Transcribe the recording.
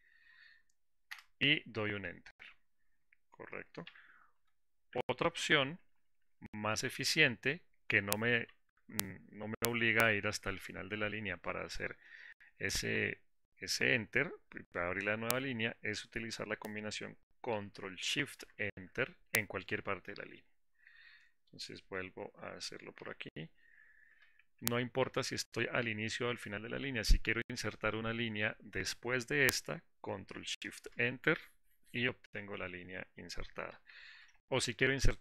y doy un Enter. Correcto. Otra opción más eficiente que no me obliga a ir hasta el final de la línea para hacer ese Enter, para abrir la nueva línea, es utilizar la combinación Control-Shift-Enter en cualquier parte de la línea. Entonces vuelvo a hacerlo por aquí. No importa si estoy al inicio o al final de la línea. Si quiero insertar una línea después de esta, Control-Shift-Enter y obtengo la línea insertada. O si quiero insertar